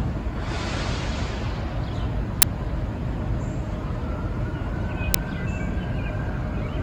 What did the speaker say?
(no speech)